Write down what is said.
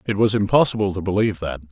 It was impossible to believe that,